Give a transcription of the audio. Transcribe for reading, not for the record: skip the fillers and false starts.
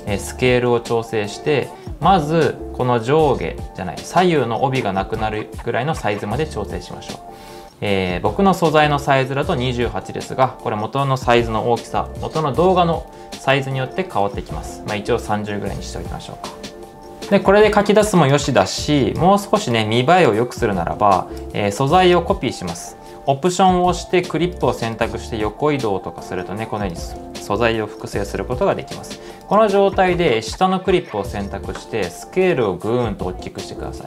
スケールを調整して、まずこの上下じゃない左右の帯がなくなるぐらいのサイズまで調整しましょう。僕の素材のサイズだと28ですが、これ元のサイズの大きさ、元の動画のサイズによって変わってきます。一応30ぐらいにしておきましょうか。でこれで書き出すもよしだし、もう少しね見栄えを良くするならば、素材をコピーします。オプションを押してクリップを選択して横移動とかするとね、このように素材を複製することができます。この状態で下のクリップを選択してスケールをぐーんと大きくしてください。